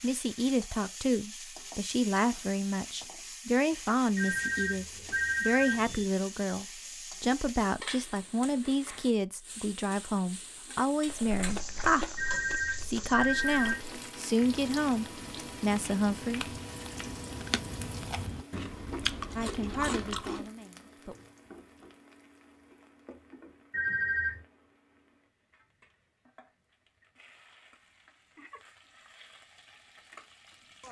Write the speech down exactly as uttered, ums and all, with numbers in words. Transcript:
Missy Edith talked too, but she laughed very much. Very fond, Missy Edith. Very happy little girl. Jump about just like one of these kids we drive home. Always merry. Ah! See cottage now. Soon get home, Massa Humphrey. I can hardly recall the name, but...